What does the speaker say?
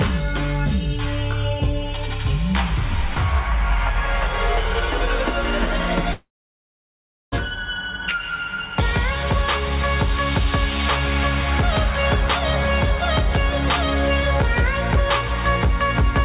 (no speech)